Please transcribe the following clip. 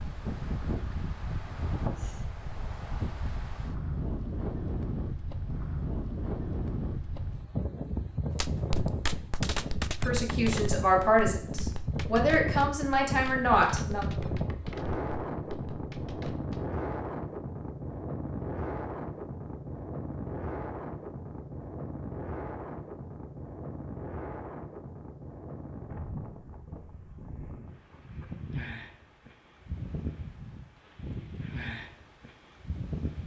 Persecutions of our partisans, whether it comes in my time or not. No.